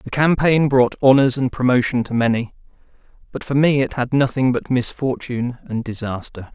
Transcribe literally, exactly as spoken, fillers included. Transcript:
The campaign brought honours and promotion to many, but for me it had nothing but misfortune and disaster.